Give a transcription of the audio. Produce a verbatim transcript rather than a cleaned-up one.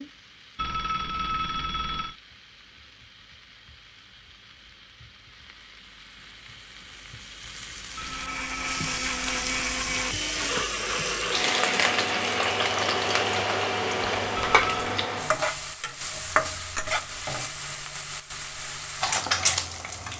(no speech)